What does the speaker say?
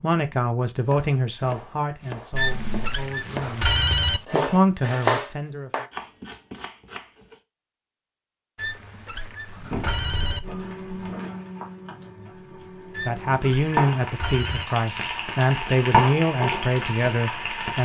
Monica was devoting herself heart and soul to the old woman, who clung to her with tender affection. That happy union at the feet of Christ, and they would kneel and pray together, and